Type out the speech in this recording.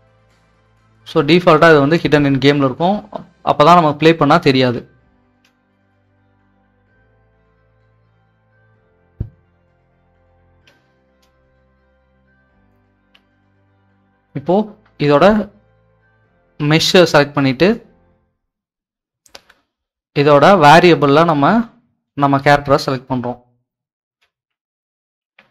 So டிஃபால்ட்டாக இது வந்து ஹிடன் இன் கேமில் இருக்கும். அப்போ தான் நம்ம ப்ளே பண்ணால் தெரியாது. இப்போது இதோட மெஷ்ஷை செலக்ட் பண்ணிவிட்டு இதோட வேரியபிளில் நம்ம கேரக்டரை செலக்ட் பண்ணுறோம்.